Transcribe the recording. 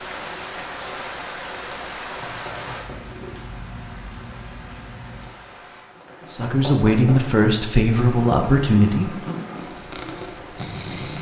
Suckers awaiting the first favorable opportunity.